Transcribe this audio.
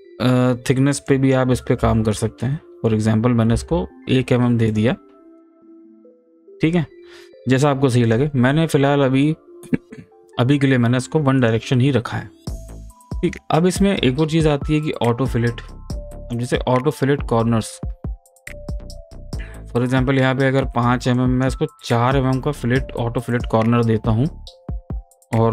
Thickness पे भी आप इस पे काम कर सकते हैं। फॉर एग्जांपल मैंने इसको 1 mm दे दिया, ठीक है, जैसा आपको सही लगे। मैंने फ़िलहाल अभी के लिए मैंने इसको 1 डायरेक्शन ही रखा है, ठीक। अब इसमें एक और चीज़ आती है कि ऑटो फिलेट। अब जैसे auto fillet corners, for example यहाँ पे अगर 5 mm मैं इसको 4 mm का फिलेट ऑटो फिलेट कॉर्नर देता हूँ और